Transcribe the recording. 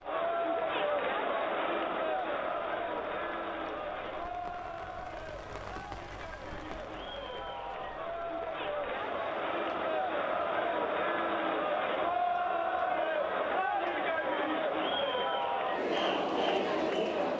(no speech)